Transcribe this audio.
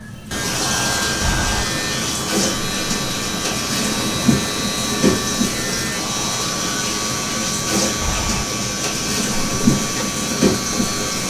(no speech)